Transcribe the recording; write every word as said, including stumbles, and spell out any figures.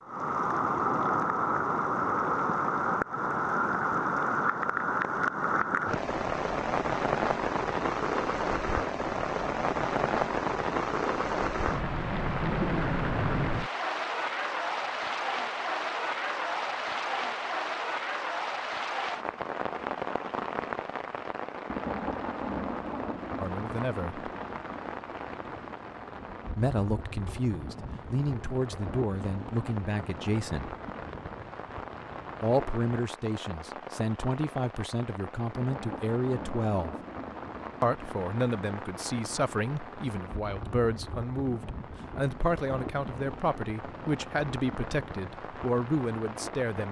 Than ever. Meta looked confused, leaning towards the door, then looking back at Jason. All perimeter stations, send twenty-five percent of your complement to Area twelve. Part for none of them could see suffering, even of wild birds, unmoved, and partly on account of their property, which had to be protected, or ruin would stare them